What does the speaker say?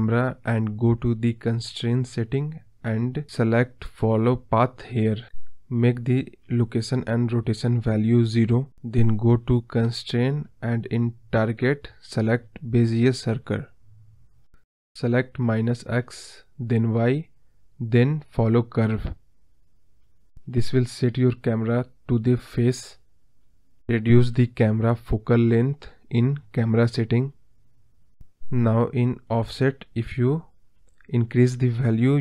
camera and go to the constraint setting and select follow path here. Make the location and rotation value 0. Then go to constraint and in target select Bezier circle. Select -x, then y, then follow curve. This will set your camera to the face. Reduce the camera focal length in camera setting. Now in offset, if you increase the value,